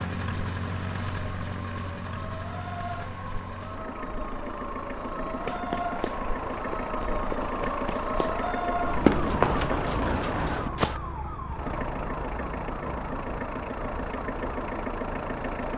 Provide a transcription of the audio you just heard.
(no speech)